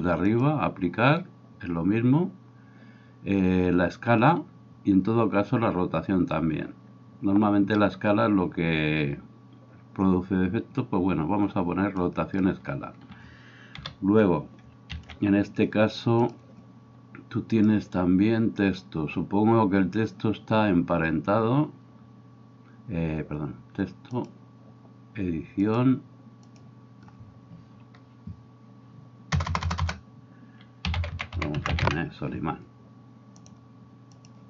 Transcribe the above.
de arriba, aplicar, es lo mismo, la escala y en todo caso la rotación también. Normalmente la escala es lo que produce defecto, pues bueno, vamos a poner rotación escala. Luego, en este caso, tú tienes también texto. Supongo que el texto está emparentado. Texto, edición. Vamos a poner Solimán.